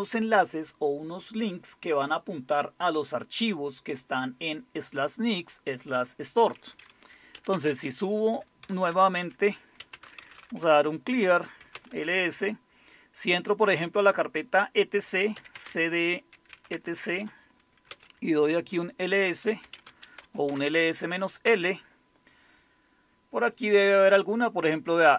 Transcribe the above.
unos enlaces o unos links que van a apuntar a los archivos que están en /nix/stored. Entonces si subo nuevamente, vamos a dar un clear ls, si entro por ejemplo a la carpeta etc cd etc y doy aquí un ls o un ls-l, por aquí debe haber alguna, por ejemplo, vea,